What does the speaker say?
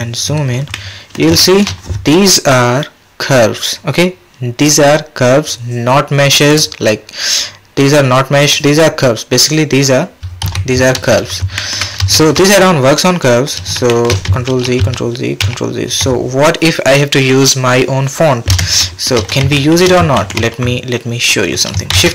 and zoom in, you'll see these are curves. Okay, these are curves, not meshes. Like these are not mesh, these are curves. Basically these are curves. So this add-on works on curves. So Control Z, Control Z, Control Z. So what if I have to use my own font? So can we use it or not? Let me show you something. Shift